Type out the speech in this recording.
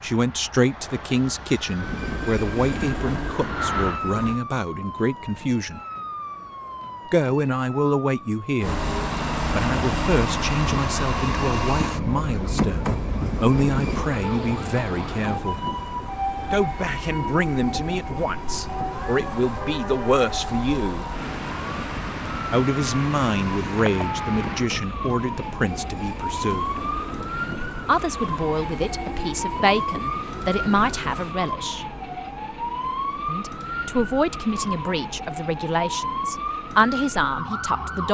She went straight to the king's kitchen, where the white-aproned cooks were running about in great confusion. "Go, and I will await you here. But I will first change myself into a white milestone. Only I pray you be very careful." "Go back and bring them to me at once, or it will be the worse for you." Out of his mind with rage, the magician ordered the prince to be pursued. Others would boil with it a piece of bacon, that it might have a relish. And, to avoid committing a breach of the regulations, under his arm he tucked the